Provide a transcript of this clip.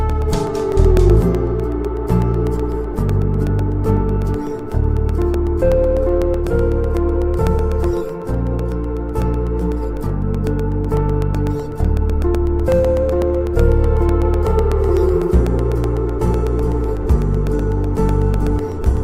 (no speech)